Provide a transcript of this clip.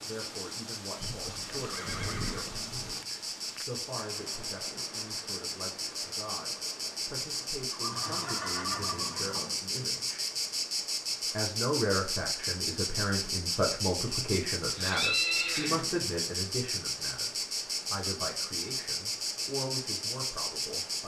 Therefore, even what falls short of it is good. So far as it possesses any sort of likeness to God, participates in some degree in their own image. As no rarefaction is apparent in such multiplication of matter, we must admit an addition of matter, either by creation, or, which is more probable,